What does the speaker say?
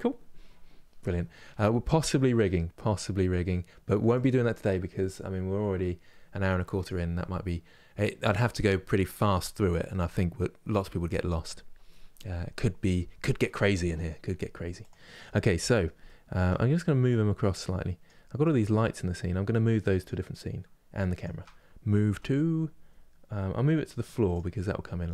Cool. Brilliant. We're possibly rigging, but won't be doing that today because, I mean, we're already an hour and a quarter in. That might be, I'd have to go pretty fast through it, and I think lots of people would get lost. Could get crazy in here, could get crazy. Okay, so I'm just going to move them across slightly. I've got all these lights in the scene. I'm going to move those to a different scene, and the camera. Move to, I'll move it to the floor because that will come in